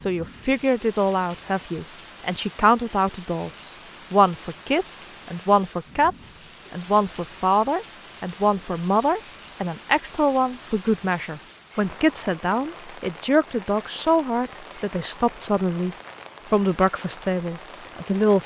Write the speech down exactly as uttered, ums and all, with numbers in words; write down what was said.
So you figured it all out, have you? And she counted out the dolls. One for kids, and one for cats, and one for father, and one for mother, and an extra one for good measure. When Kit sat down, it jerked the dogs so hard that they stopped suddenly from the breakfast table, and the little